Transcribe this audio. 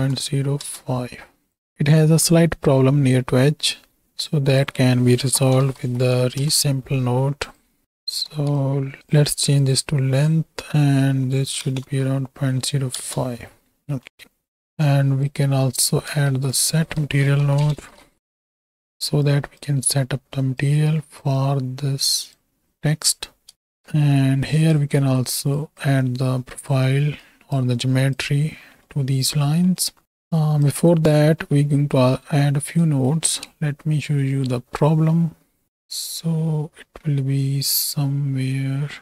0.05. It has a slight problem near to edge, so that can be resolved with the resample node. So let's change this to length, and this should be around 0.05. Okay, and we can also add the set material node so that we can set up the material for this text. And here we can also add the profile or the geometry to these lines. Before that, we're going to add a few nodes. Let me show you the problem. So it will be somewhere